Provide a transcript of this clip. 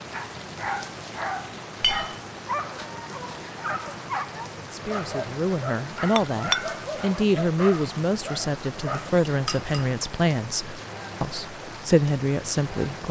Spears would ruin her, and all that. Indeed, her mood was most receptive to the furtherance of Henriette's plans. "Said Henriette simply.